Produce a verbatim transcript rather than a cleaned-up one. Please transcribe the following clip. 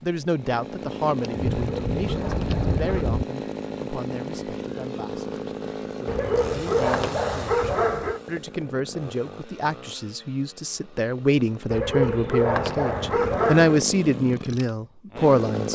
There is no doubt that the harmony between two nations depends very often upon their respective ambassadors, who have time indeed for leisure, in order to converse and joke with the actresses who used to sit there waiting for their turn to appear on the stage. And I was seated near Camille, Coraline's